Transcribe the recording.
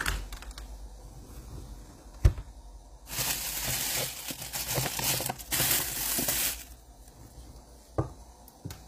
(no speech)